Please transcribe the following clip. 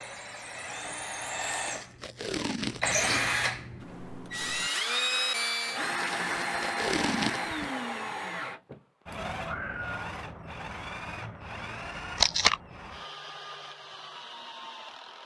(no speech)